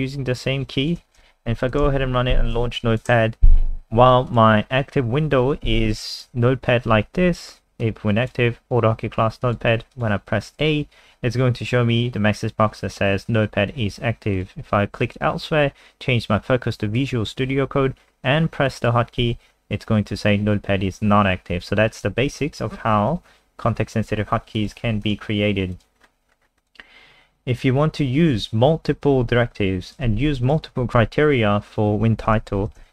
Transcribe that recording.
using the same key. And if I go ahead and run it and launch Notepad, while my active window is Notepad like this, APWin active, AutoHotkey class Notepad, when I press A, it's going to show me the message box that says Notepad is active. If I click elsewhere, change my focus to Visual Studio Code, and press the hotkey, it's going to say Notepad is not active. So that's the basics of how context-sensitive hotkeys can be created. If you want to use multiple directives and use multiple criteria for WinTitle,